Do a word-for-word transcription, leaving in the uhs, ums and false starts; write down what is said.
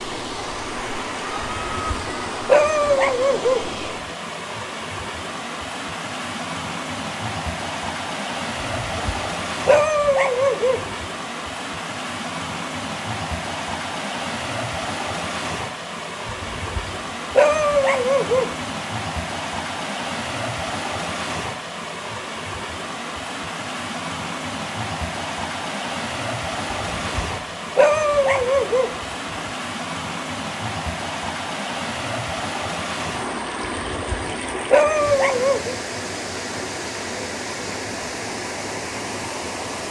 (no speech)